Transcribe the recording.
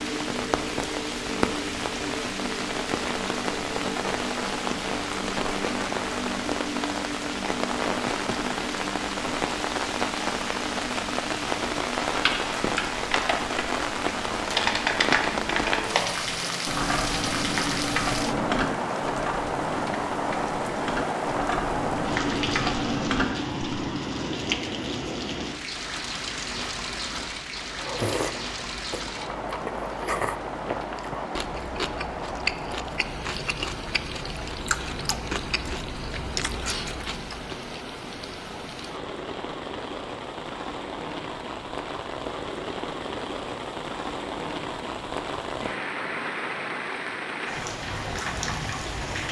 (no speech)